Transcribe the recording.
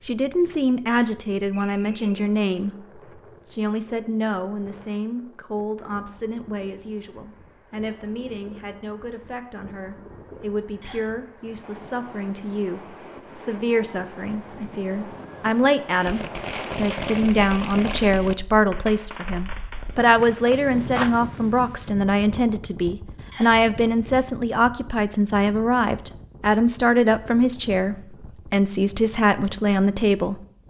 She didn't seem agitated when I mentioned your name. She only said no in the same cold, obstinate way as usual. And if the meeting had no good effect on her, it would be pure, useless suffering to you. Severe suffering, I fear. "I'm late, Adam," he said, sitting down on the chair which Bartle placed for him. "But I was later in setting off from Broxton than I intended to be, and I have been incessantly occupied since I have arrived." Adam started up from his chair and seized his hat which lay on the table.